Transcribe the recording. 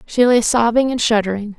She lay sobbing and shuddering.